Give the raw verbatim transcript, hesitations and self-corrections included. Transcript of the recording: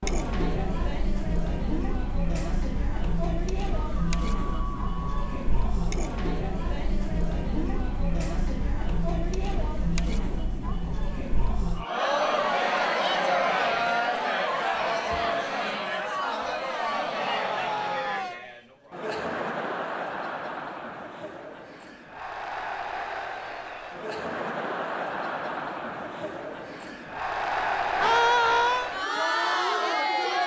(no speech)